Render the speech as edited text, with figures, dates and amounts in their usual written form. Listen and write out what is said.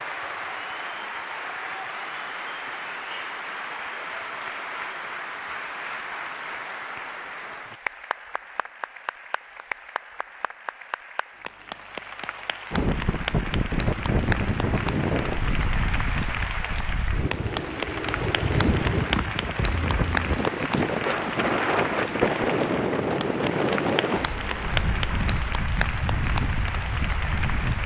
(no speech)